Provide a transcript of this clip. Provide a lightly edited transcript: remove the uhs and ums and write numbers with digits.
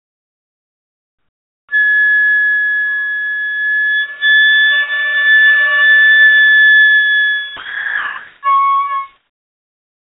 (no speech)